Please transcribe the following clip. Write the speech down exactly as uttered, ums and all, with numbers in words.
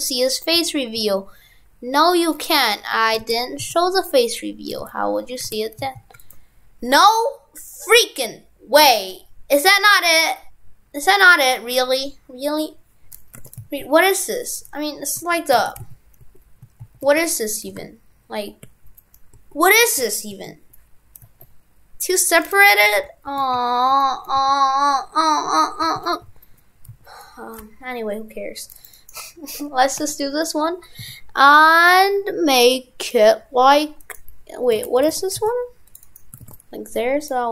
see his face reveal. No, you can't. I didn't show the face reveal. How would you see it then? No freaking way. Is that not it? Is that not it? Really? Really? Wait, what is this? I mean, it's like the... What is this even? Like, what is this even? Two separated? Aww, aww, aww, aww, aww. Um, anyway, who cares? Let's just do this one and make it like. Wait, what is this one? Like there's a.